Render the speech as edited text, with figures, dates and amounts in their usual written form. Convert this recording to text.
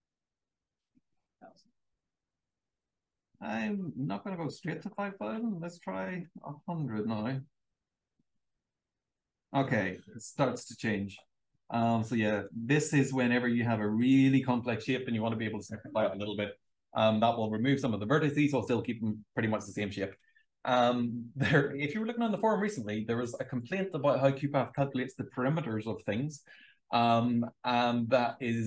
I'm not going to go straight to 5,000. Let's try 100 now. Okay, it starts to change. So yeah, this is whenever you have a really complex shape and you want to be able to simplify it a little bit. That will remove some of the vertices while still keeping pretty much the same shape. If you were looking on the forum recently, there was a complaint about how QuPath calculates the perimeters of things. And that is